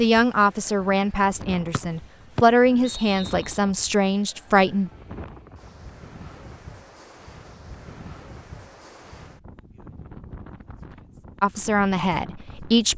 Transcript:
The young officer ran past Anderson, fluttering his hands like some strange, frightened. Officer on the head. Each